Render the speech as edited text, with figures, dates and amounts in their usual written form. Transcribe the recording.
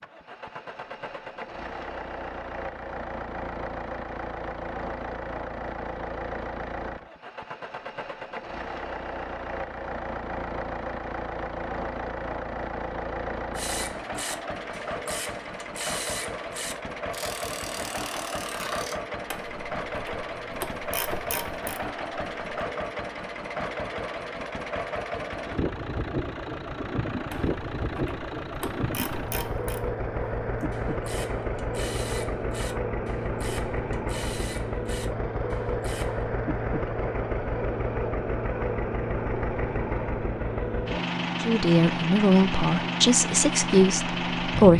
Deer in the Royal Park, just 6 geese or